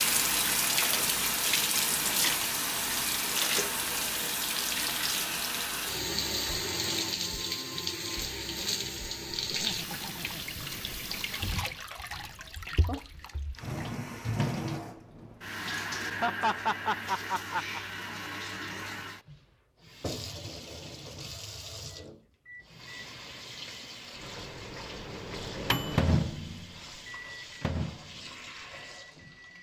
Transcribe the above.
(no speech)